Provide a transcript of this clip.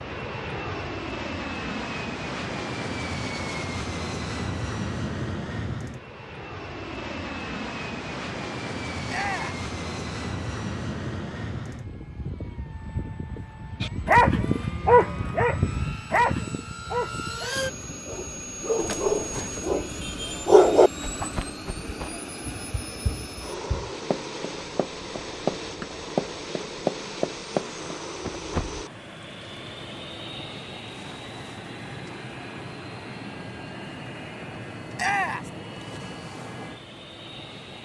(no speech)